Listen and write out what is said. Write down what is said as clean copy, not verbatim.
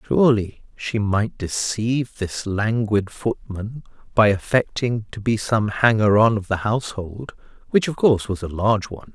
Surely she might deceive this languid footman by affecting to be some hanger-on of the household, which of course was a large one.